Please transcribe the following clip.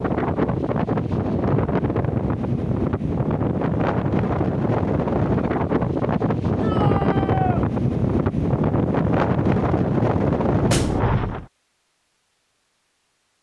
(no speech)